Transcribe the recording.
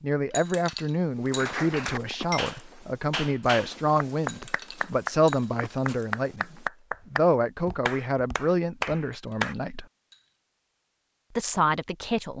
Nearly every afternoon we were treated to a shower, accompanied by a strong wind, but seldom by thunder and lightning, though at Coca we had a brilliant thunderstorm at night. The side of the kettle.